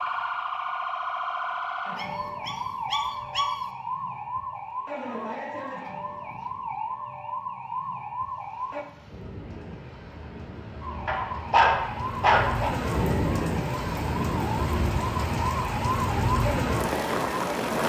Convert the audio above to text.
(no speech)